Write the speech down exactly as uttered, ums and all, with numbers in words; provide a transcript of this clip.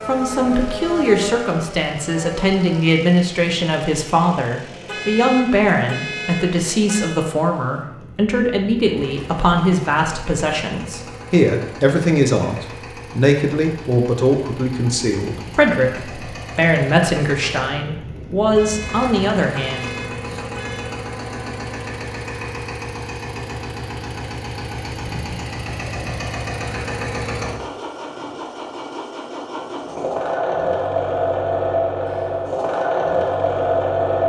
From some peculiar circumstances attending the administration of his father, the young baron, at the decease of the former, entered immediately upon his vast possessions. Here, everything is art, nakedly or but awkwardly concealed. Frederick, Baron Metzengerstein, was, on the other hand,